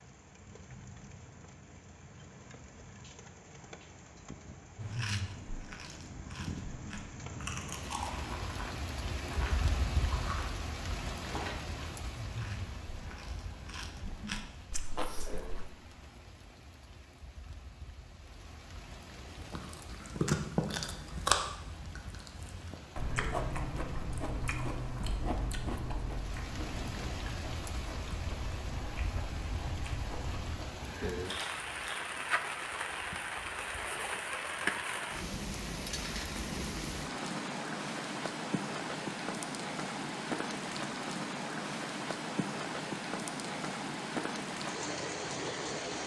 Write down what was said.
(no speech)